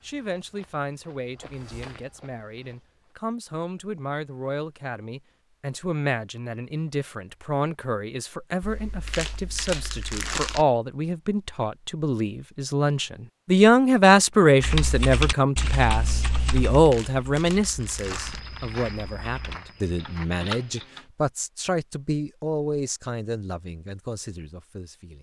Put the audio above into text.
She eventually finds her way to India and gets married, and comes home to admire the Royal Academy and to imagine that an indifferent prawn curry is forever an effective substitute for all that we have been taught to believe is luncheon. The young have aspirations that never come to pass. The old have reminiscences of what never happened. Didn't manage, but tried to be always kind and loving and considerate of his feelings.